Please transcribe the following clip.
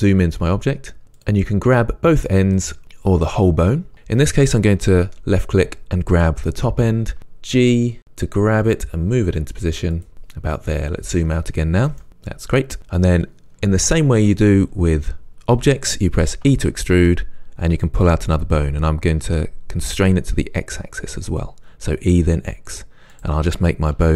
zoom into my object, and you can grab both ends or the whole bone. In this case, I'm going to left click and grab the top end, G to grab it and move it into position about there. Let's zoom out again now. That's great. And then in the same way you do with objects, you press E to extrude and you can pull out another bone, and I'm going to constrain it to the X axis as well. So E then X, and I'll just make my bone